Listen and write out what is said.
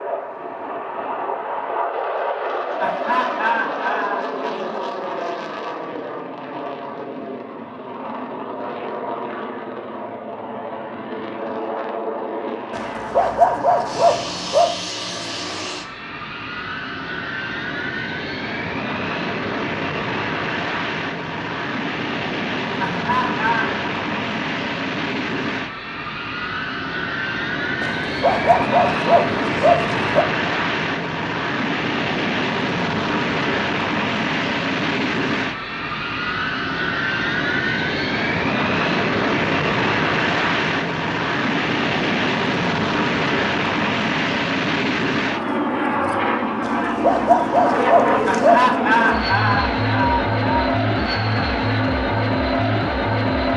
(no speech)